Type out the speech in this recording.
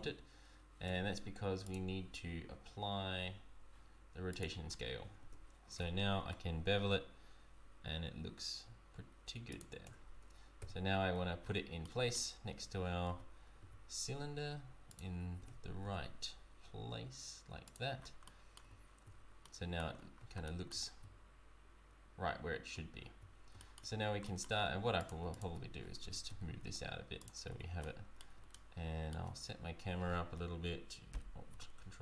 it, and that's because we need to apply the rotation scale. So now I can bevel it and it looks pretty good there. So now I want to put it in place next to our cylinder in the right place like that. So now it kind of looks right where it should be. So now we can start, and what I will probably do is just move this out a bit so we have it, and I'll set my camera up a little bit to